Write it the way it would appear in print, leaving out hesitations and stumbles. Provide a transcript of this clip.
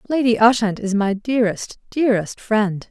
Lady Ushant is my dearest, dearest friend.